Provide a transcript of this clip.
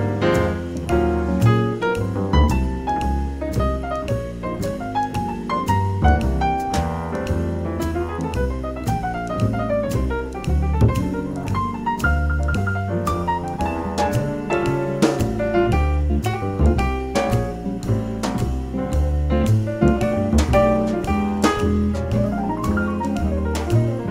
(no speech)